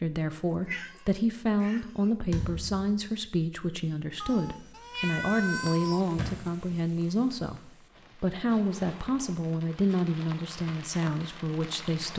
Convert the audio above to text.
therefore, that he found on the paper signs for speech which he understood, and I ardently longed to comprehend these also. But how was that possible when I did not even understand the sounds for which they stood?